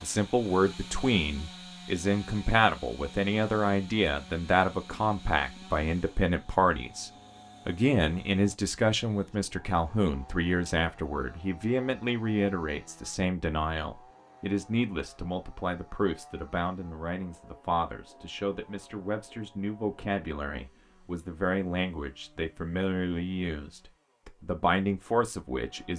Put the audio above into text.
The simple word between is incompatible with any other idea than that of a compact by independent parties. Again, in his discussion with Mr. Calhoun 3 years afterward, he vehemently reiterates the same denial. It is needless to multiply the proofs that abound in the writings of the Fathers to show that Mr. Webster's new vocabulary was the very language they familiarly used, the binding force of which is